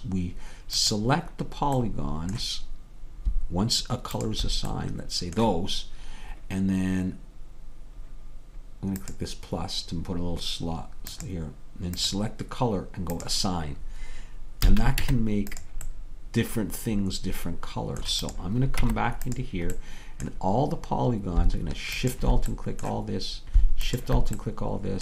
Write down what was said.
We select the polygons once a color is assigned, let's say those, and then I'm going to click this plus to put a little slot here, and then select the color and go assign. And that can make different things different colors. So I'm going to come back into here, and all the polygons, I'm going to Shift Alt and click all this, Shift Alt and click all this,